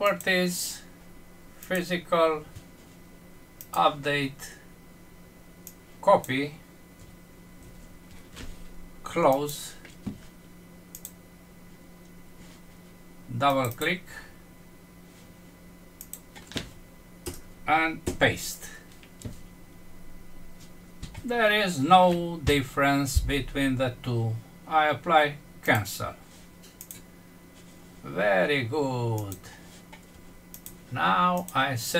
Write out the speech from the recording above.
What is physical update copy close, double click and paste. There is no difference between the two. I apply cancel. Very good. Now I set